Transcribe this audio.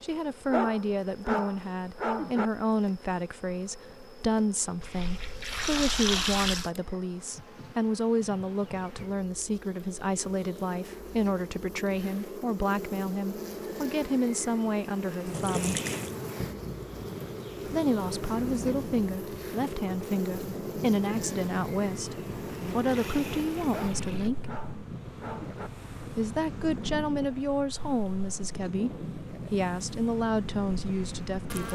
She had a firm idea that Bruin had, in her own emphatic phrase, done something for which he was wanted by the police, and was always on the lookout to learn the secret of his isolated life in order to betray him, or blackmail him, or get him in some way under her thumb. Then he lost part of his little finger, left-hand finger, in an accident out west. What other proof do you want, Mr. Link? "Is that good gentleman of yours home, Mrs. Kebby?" he asked in the loud tones used to deaf people.